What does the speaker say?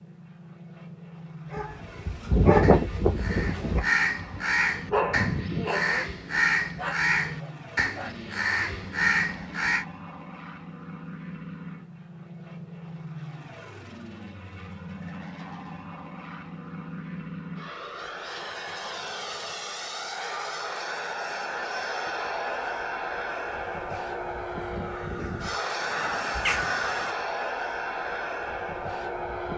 (no speech)